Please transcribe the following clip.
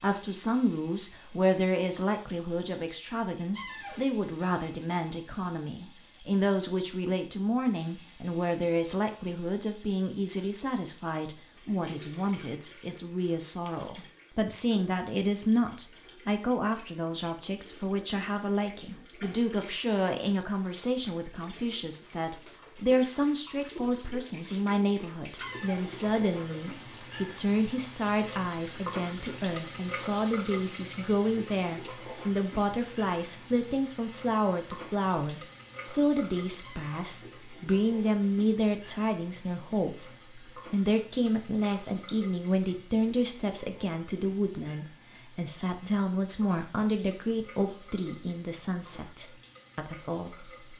As to some rules, where there is likelihood of extravagance, they would rather demand economy. In those which relate to mourning, and where there is likelihood of being easily satisfied, what is wanted is real sorrow. But seeing that it is not, I go after those objects for which I have a liking. The Duke of She, in a conversation with Confucius, said, "There are some straightforward persons in my neighborhood." Then suddenly he turned his tired eyes again to earth and saw the daisies growing there and the butterflies flitting from flower to flower. So the days passed, bringing them neither tidings nor hope. And there came at length an evening when they turned their steps again to the woodland, and sat down once more under the great oak tree in the sunset. Not at all.